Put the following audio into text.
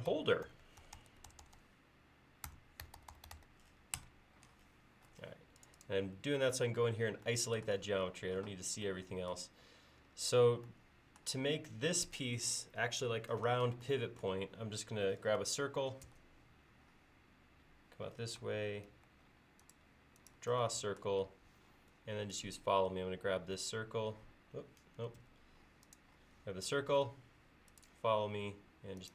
holder. All right. And I'm doing that so I can go in here and isolate that geometry. I don't need to see everything else. So to make this piece actually like a round pivot point, I'm just going to grab a circle, come out this way, draw a circle, and then just use follow me. I'm going to grab this circle. Grab the circle, follow me, and just